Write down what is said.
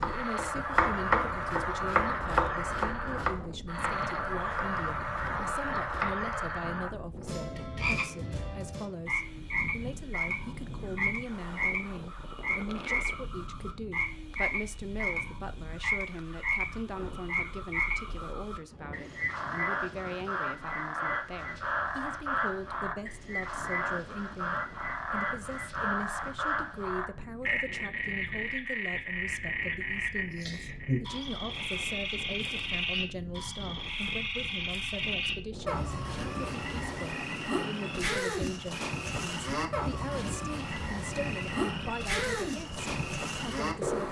almost superhuman difficulties which lay in the path of this handful of Englishmen scattered throughout India are summed up in a letter by another officer, Hodson, as follows. In later life he could call many a man by name, and knew just what each could do. But Mr. Mills, the butler, assured him that Captain Donnithorne had given particular orders about it, and would be very angry if Adam was not there. He has been called the best-loved soldier of England, and possessed in an especial degree the power of attracting and holding the love and respect of the East Indians. The junior officer served as aide-de-camp on the general's staff, and went with him on several expeditions, secretly peaceful, even with the real danger. The Arabs still have been stolen and cried out as a guest.